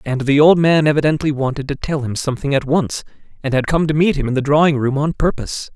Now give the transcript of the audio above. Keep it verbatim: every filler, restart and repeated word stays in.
and the old man evidently wanted to tell him something at once, and had come to meet him in the drawing room on purpose.